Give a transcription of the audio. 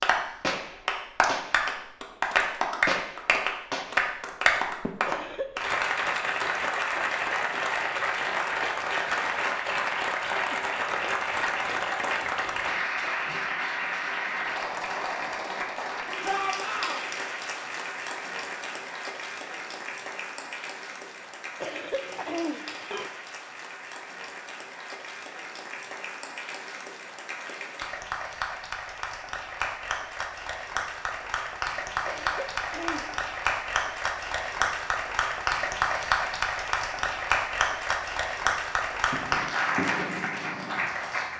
(no speech)